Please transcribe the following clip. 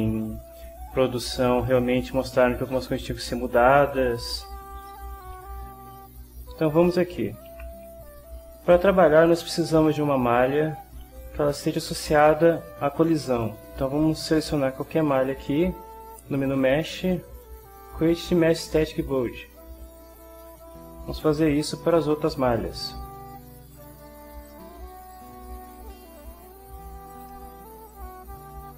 produção realmente mostraram que algumas coisas tinham que ser mudadas. Então vamos aqui. Para trabalhar nós precisamos de uma malha que ela esteja associada à colisão. Então vamos selecionar qualquer malha aqui no menu Mesh, Create Mesh Static Bold. Vamos fazer isso para as outras malhas.